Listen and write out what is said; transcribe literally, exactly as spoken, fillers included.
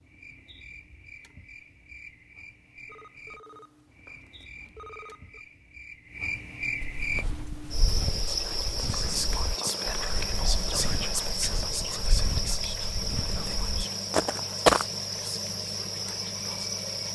(no speech)